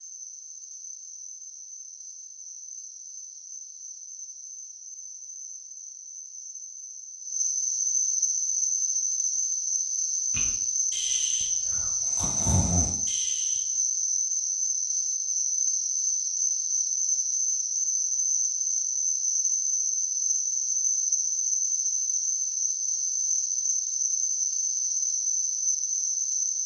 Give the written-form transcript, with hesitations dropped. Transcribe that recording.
(no speech)